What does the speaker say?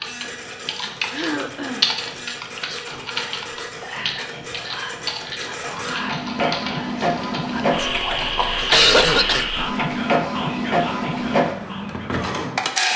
(no speech)